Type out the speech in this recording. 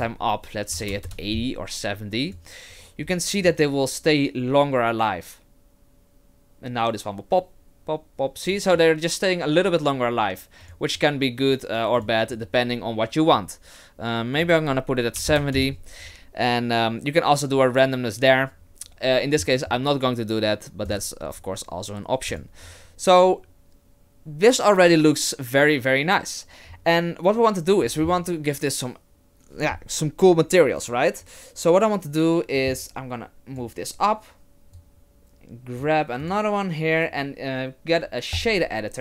I'm up, let's say at 80 or 70, you can see that they will stay longer alive. And now this one will pop, pop, pop. See, so they're just staying a little bit longer alive, which can be good or bad depending on what you want. Maybe I'm gonna put it at 70, and you can also do a randomness there. In this case, I'm not going to do that, but that's of course also an option. So this already looks very, very nice. And what we want to do is we want to give this some cool materials, right? So what I want to do is I'm gonna move this up, grab another one here, and get a shader editor.